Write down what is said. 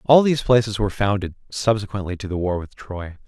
All these places were founded subsequently to the war with Troy.